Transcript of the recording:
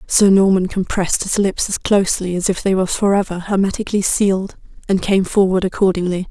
Sir Norman compressed his lips as closely as if they were forever hermetically sealed, and came forward accordingly.